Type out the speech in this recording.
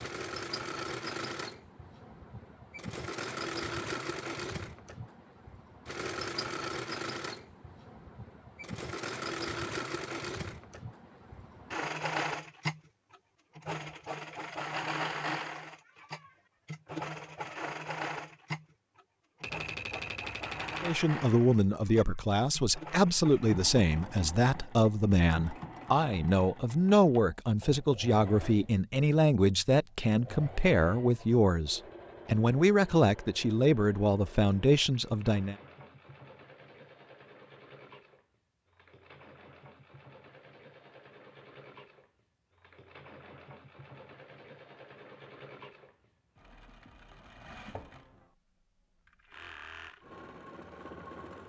The station of the woman of the upper class was absolutely the same as that of the man. I know of no work on physical geography in any language that can compare with yours. And when we recollect that she labored while the foundations of dynamics